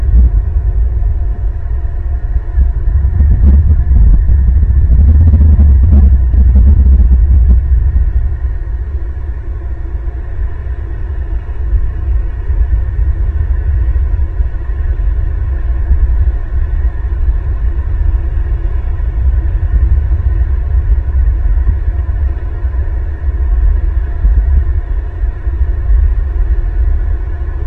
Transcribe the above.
(no speech)